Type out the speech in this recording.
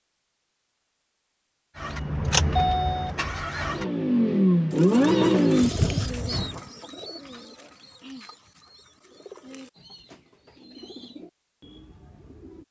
(no speech)